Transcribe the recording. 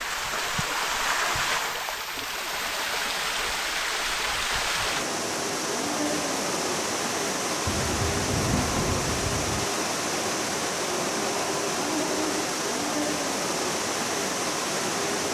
(no speech)